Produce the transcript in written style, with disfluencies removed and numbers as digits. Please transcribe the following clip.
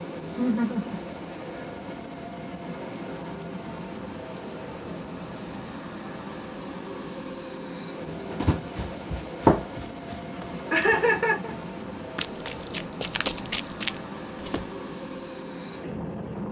(no speech)